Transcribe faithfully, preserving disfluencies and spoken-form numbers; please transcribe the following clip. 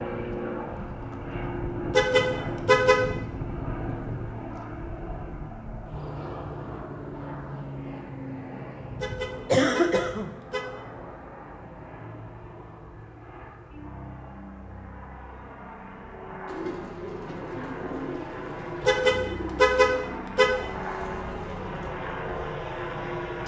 (no speech)